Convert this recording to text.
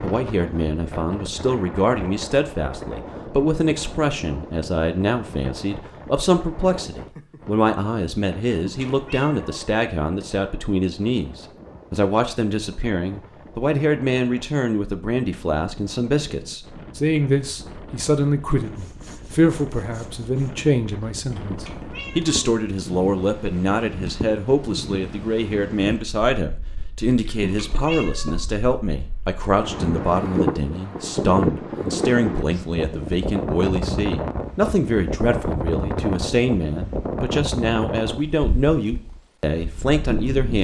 The white-haired man, I found, was still regarding me steadfastly, but with an expression, as I had now fancied, of some perplexity. When my eyes met his, he looked down at the staghound that sat between his knees. As I watched them disappearing, the white-haired man returned with a brandy flask and some biscuits. Saying this, he suddenly quitted me, fearful perhaps of any change in my sentiments. He distorted his lower lip and nodded his head hopelessly at the gray-haired man beside him, to indicate his powerlessness to help me. I crouched in the bottom of the dinghy, stunned, and staring blankly at the vacant, oily sea. Nothing very dreadful, really, to a sane man, but just now, as we don't know you, flanked on either hand